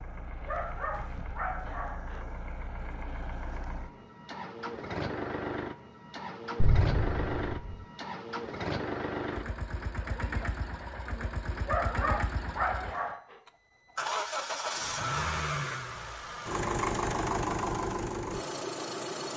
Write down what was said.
(no speech)